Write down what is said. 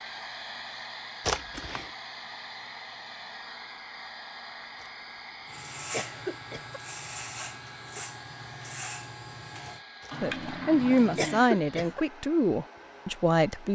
And you must sign it, and quick too. White